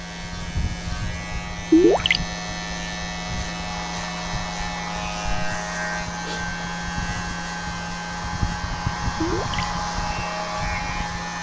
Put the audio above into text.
(no speech)